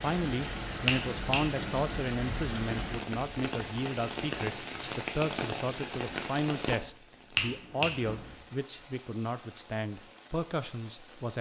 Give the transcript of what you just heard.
Finally, when it was found that torture and imprisonment would not make us yield our secrets, the Turks resorted to the final test, the ordeal which we could not withstand. Percussions was